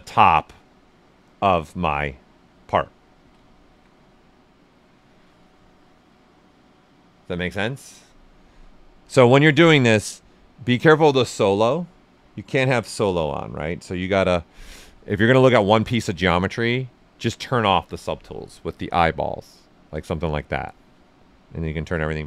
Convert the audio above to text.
top of my part. Does that make sense? So when you're doing this, be careful of the solo. You can't have solo on, right? So you gotta, if you're gonna look at one piece of geometry, just turn off the subtools with the eyeballs, like something like that. And you can turn everything